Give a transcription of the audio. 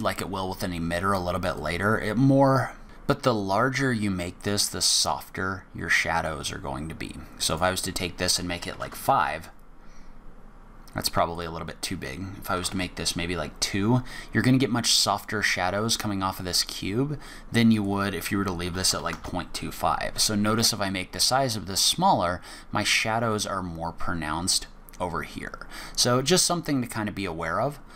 like it will with an emitter a little bit later. But the larger you make this, the softer your shadows are going to be. So if I was to take this and make it like 5, that's probably a little bit too big. If I was to make this maybe like 2, you're going to get much softer shadows coming off of this cube than you would if you were to leave this at like 0.25. So notice if I make the size of this smaller, my shadows are more pronounced over here. So just something to kind of be aware of.